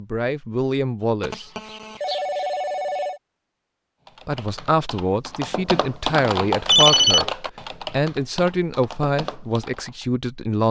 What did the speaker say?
brave William Wallace, but was afterwards defeated entirely at Falkirk, and in 1305 was executed in London.